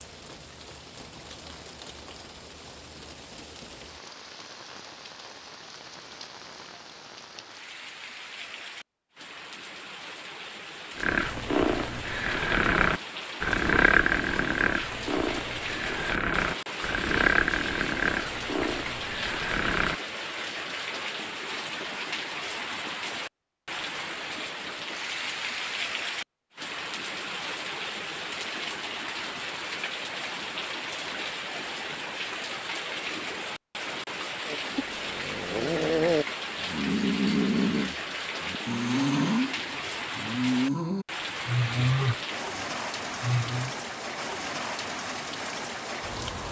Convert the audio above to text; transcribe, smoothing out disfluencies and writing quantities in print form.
(no speech)